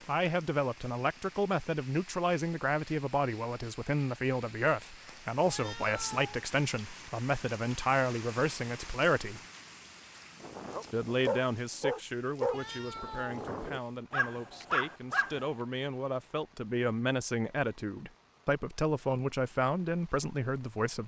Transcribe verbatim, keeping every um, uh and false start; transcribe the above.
I have developed an electrical method of neutralizing the gravity of a body while it is within the field of the Earth, and also, by a slight extension, a method of entirely reversing its polarity." Sid laid down his six-shooter with which he was preparing to pound an antelope steak and stood over me in what I felt to be a menacing attitude. Type of telephone which I found, and presently heard the voice of